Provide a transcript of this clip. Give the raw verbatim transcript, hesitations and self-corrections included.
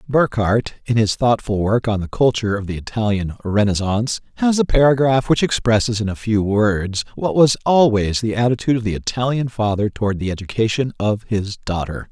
Burckhardt, in his thoughtful work on the culture of the Italian Renaissance, has a paragraph which expresses in a few words what was always the attitude of the Italian father toward the education of his daughter.